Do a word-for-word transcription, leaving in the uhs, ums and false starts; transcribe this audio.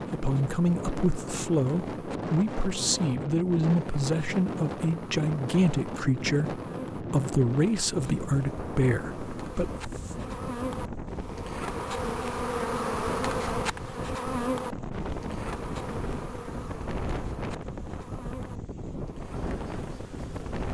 Upon coming up with the flow, we perceived that it was in the possession of a gigantic creature of the race of the Arctic bear. But